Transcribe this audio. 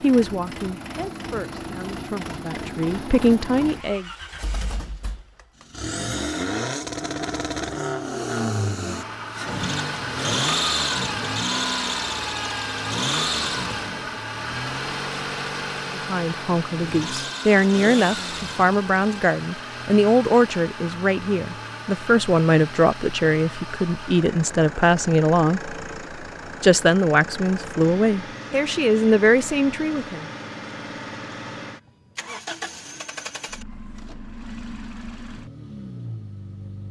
He was walking head first down the trunk of that tree, picking tiny eggs. Behind Honker the Goose. They are near enough to Farmer Brown's garden, and the old orchard is right here. The first one might have dropped the cherry if he couldn't eat it instead of passing it along. Just then the waxwings flew away. There she is in the very same tree with him.